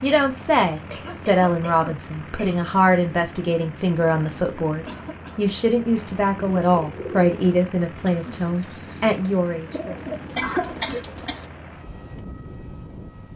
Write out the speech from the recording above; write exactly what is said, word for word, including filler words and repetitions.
"You don't say," said Ellen Robinson, putting a hard investigating finger on the footboard. "You shouldn't use tobacco at all," cried Edith in a plaintive tone, "at your age."